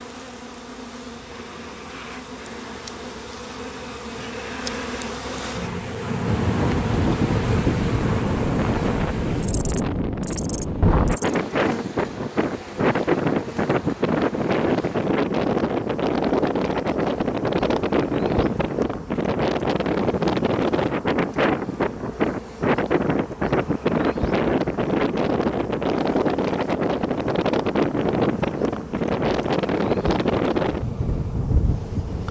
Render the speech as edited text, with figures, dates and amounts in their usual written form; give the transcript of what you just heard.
(no speech)